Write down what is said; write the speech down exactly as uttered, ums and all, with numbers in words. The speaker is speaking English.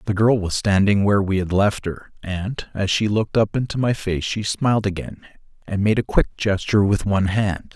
The girl was standing where we had left her, and as she looked up into my face, she smiled again and made a quick gesture with one hand.